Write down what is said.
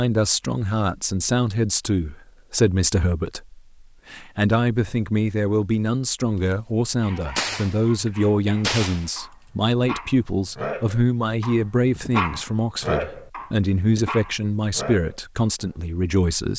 find us strong hearts and sound heads too," said Mr. Herbert, "and I bethink me there will be none stronger or sounder than those of your young cousins, my late pupils, of whom I hear brave things from Oxford, and in whose affection my spirit constantly rejoices."